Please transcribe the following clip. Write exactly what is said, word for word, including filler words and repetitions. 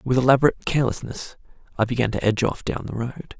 With elaborate carelessness, I began to edge off down the road.